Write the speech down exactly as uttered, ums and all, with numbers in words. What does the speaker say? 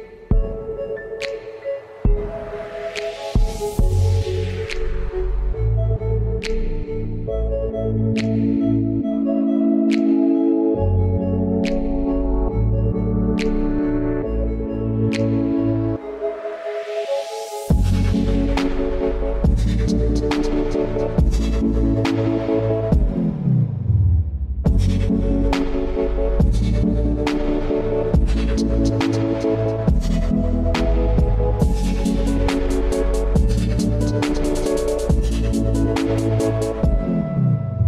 (no speech)